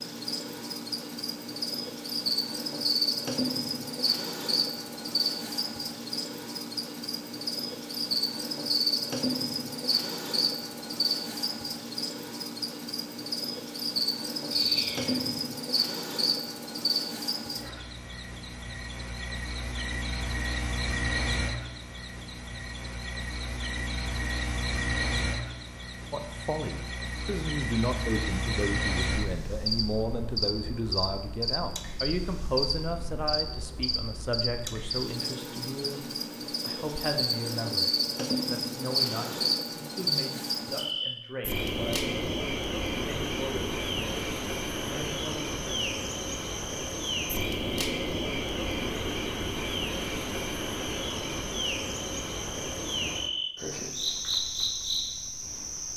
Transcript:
Folly. Prisons do not open to those who wish to enter any more than to those who desire to get out. Are you composed enough, said I, to speak on the subject which so interested you? I hope heaven may remember it. That snowy night, food made duck and drake.